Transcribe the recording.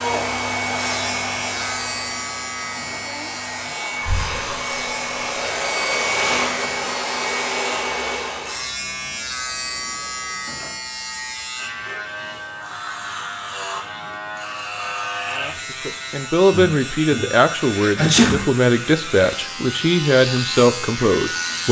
And Bilibin repeated the actual words of the diplomatic dispatch, which he had himself composed.